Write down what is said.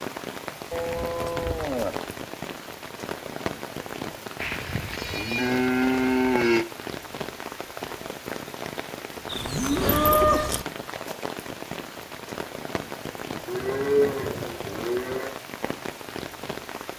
(no speech)